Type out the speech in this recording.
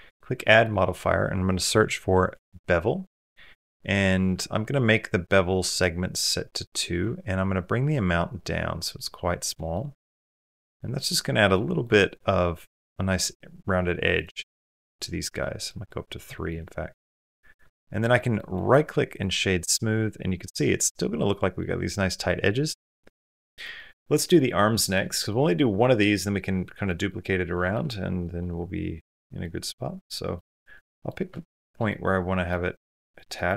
click Add Modifier, and I'm going to search for Bevel. And I'm going to make the bevel segment set to 2, and I'm going to bring the amount down so it's quite small. And that's just going to add a little bit of a nice rounded edge to these guys. I'm going to go up to 3, in fact. And then I can right click and shade smooth, and you can see it's still going to look like we've got these nice tight edges. Let's do the arms next, because we'll only do one of these, then we can kind of duplicate it around, and then we'll be in a good spot. So I'll pick the point where I want to have it attached.